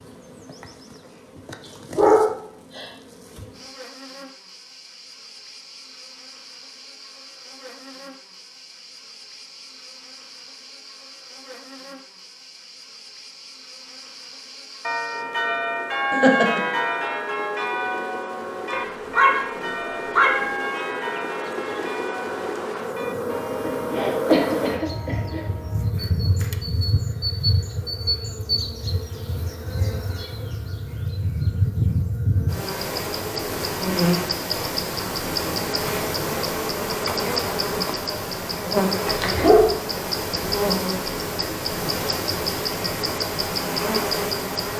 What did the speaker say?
(no speech)